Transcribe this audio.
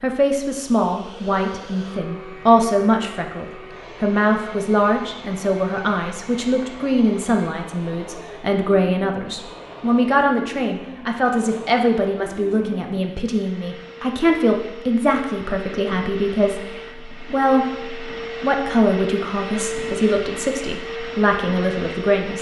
Her face was small, white, and thin, also much freckled. Her mouth was large, and so were her eyes, which looked green in some lights and moods, and gray in others. When we got on the train, I felt as if everybody must be looking at me and pitying me. I can't feel exactly perfectly happy because, well, what color would you call this? As he looked at 60, lacking a little of the grayness.